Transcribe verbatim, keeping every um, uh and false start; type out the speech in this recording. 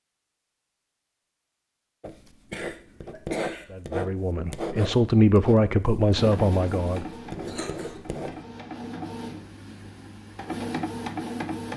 That very woman insulted me before I could put myself on my guard.